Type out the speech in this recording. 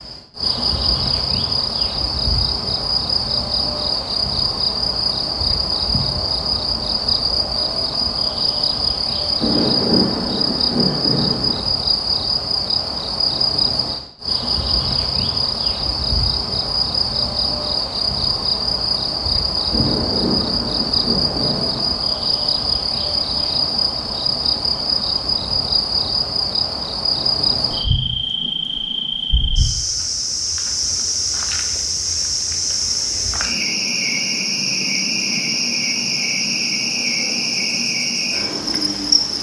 (no speech)